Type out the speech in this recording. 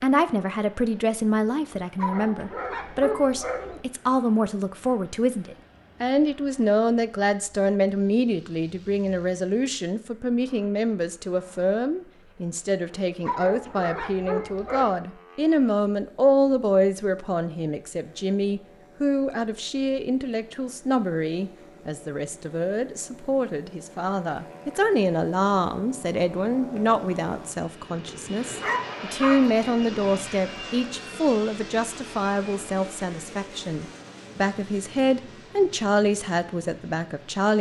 And I've never had a pretty dress in my life that I can remember. But of course, it's all the more to look forward to, isn't it? And it was known that Gladstone meant immediately to bring in a resolution for permitting members to affirm, instead of taking oath by appealing to a god. In a moment, all the boys were upon him except Jimmy, who, out of sheer intellectual snobbery, as the rest averred, supported his father. "It's only an alarm," said Edwin, not without self-consciousness. The two met on the doorstep, each full of a justifiable self-satisfaction. Back of his head, and Charlie's hat was at the back of Charlie's